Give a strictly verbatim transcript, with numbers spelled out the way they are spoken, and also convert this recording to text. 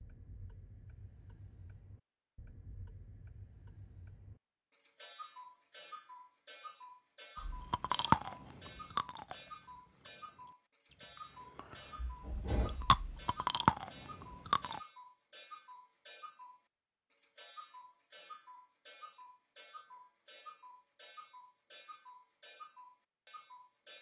(no speech)